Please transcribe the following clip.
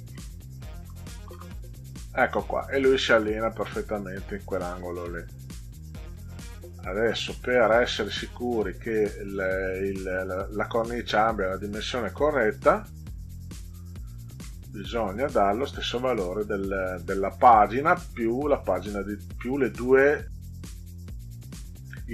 Ecco qua, e lui si allena perfettamente in quell'angolo lì. Adesso, per essere sicuri che la cornice abbia la dimensione corretta, bisogna dare lo stesso valore della pagina più la pagina più le due